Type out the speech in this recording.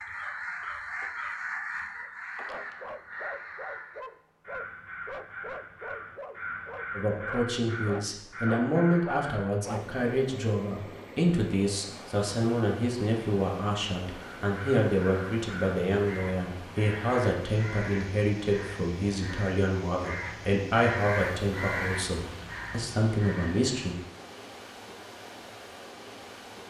of approaching hills, and a moment afterwards a carriage drove up. Into this, Sir Simon and his nephew were ushered, and here they were greeted by the young lawyer. He has a temper inherited from his Italian mother, and I have a temper also. It's something of a mystery.